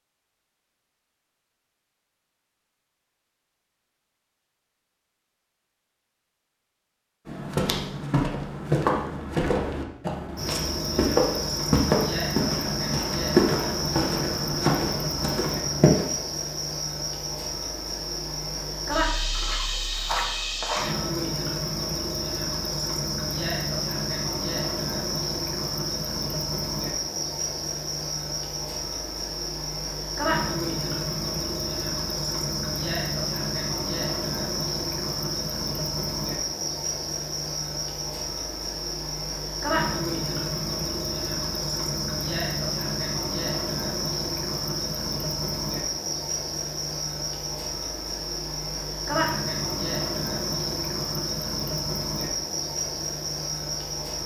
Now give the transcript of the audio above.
(no speech)